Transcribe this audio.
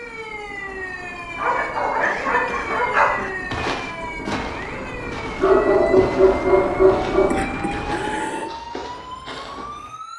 (no speech)